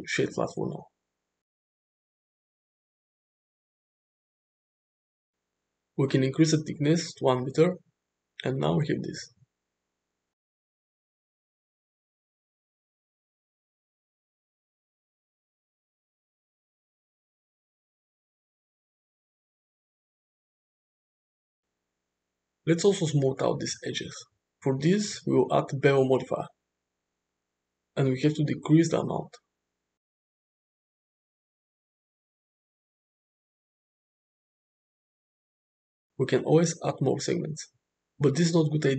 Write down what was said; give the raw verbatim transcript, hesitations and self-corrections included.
faithful now. We can increase the thickness to one meter, and now we have this. Let's also smooth out these edges. For this, we will add bevel modifier, and we have to decrease the amount. We can always add more segments, but this is not a good idea